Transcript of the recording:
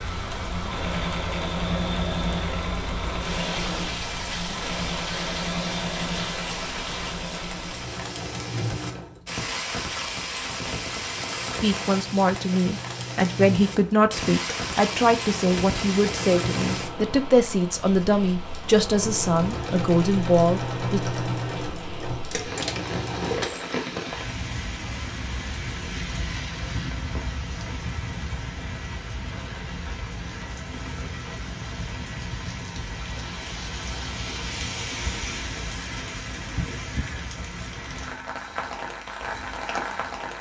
Speak once more to me. And when he could not speak, I tried to say what he would say to me. They took their seats on the dummy, just as the sun, a golden ball, was